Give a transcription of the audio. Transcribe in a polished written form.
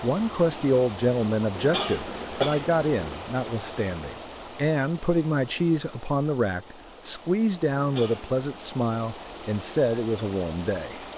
One crusty old gentleman objected, but I got in, notwithstanding, and, putting my cheese upon the rack, squeezed down with a pleasant smile and said it was a warm day.